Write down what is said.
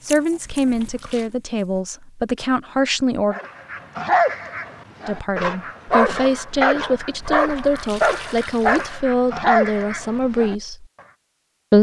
Servants came in to clear the tables, but the Count harshly departed. Her face changed with each turn of their talk, like a wheat field under a summer breeze.